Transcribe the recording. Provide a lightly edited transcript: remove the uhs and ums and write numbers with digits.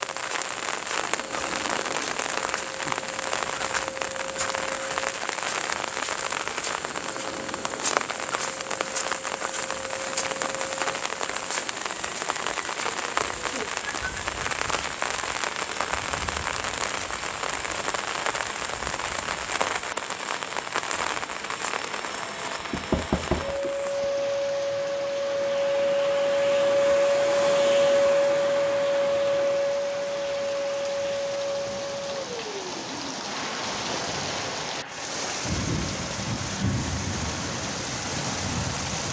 (no speech)